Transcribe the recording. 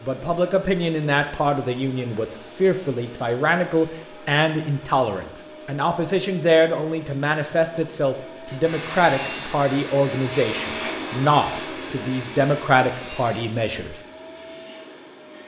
But public opinion in that part of the Union was fearfully tyrannical and intolerant, and opposition dared only to manifest itself to Democratic Party organization, not to these Democratic Party measures.